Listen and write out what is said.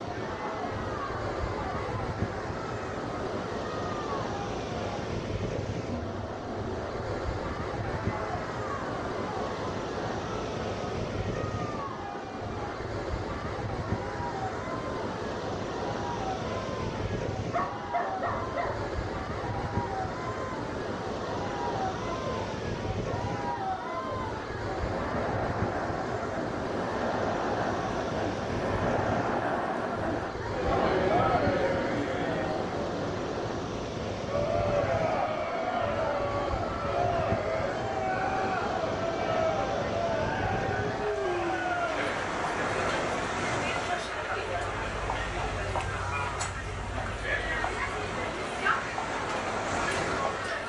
(no speech)